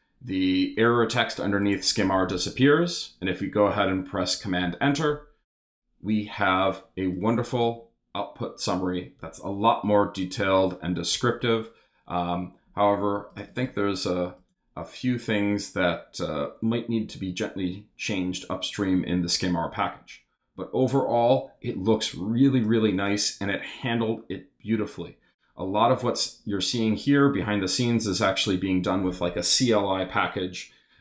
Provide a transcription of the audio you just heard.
the error text underneath SCIM-R disappears. And if we go ahead and press Command Enter, we have a wonderful output summary that's a lot more detailed and descriptive. However, I think there's a few things that might need to be gently changed upstream in the SCIM-R package. But overall, it looks really, really nice, and it handled it beautifully. A lot of what you're seeing here behind the scenes is actually being done with like a CLI package